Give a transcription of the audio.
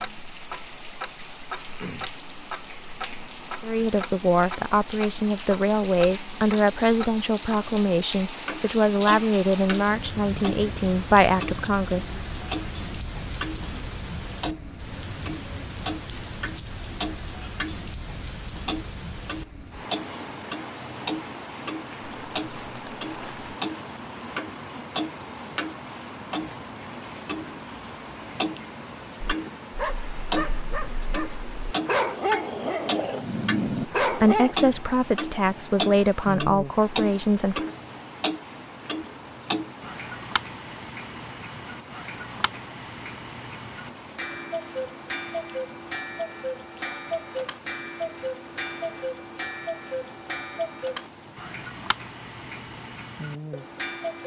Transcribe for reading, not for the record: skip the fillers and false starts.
period of the war, the operation of the railways under a presidential proclamation which was elaborated in March 1918 by Act of Congress. An excess profits tax was laid upon all corporations and